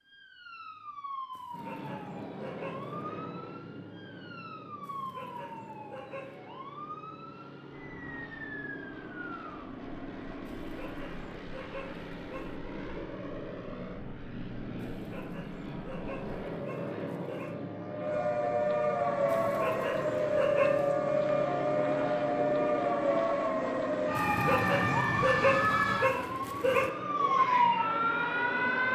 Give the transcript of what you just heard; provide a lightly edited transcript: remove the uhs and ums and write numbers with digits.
(no speech)